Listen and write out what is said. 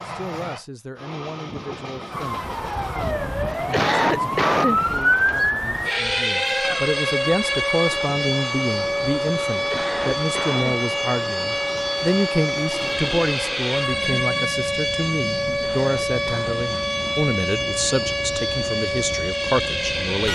Still less is there any one individual thing. But it was against the corresponding being, the infinite, that Mr. Mill was arguing. Then you came east to boarding school and became like a sister to me, Dora said tenderly. Ornamented with subjects taken from the history of Carthage and related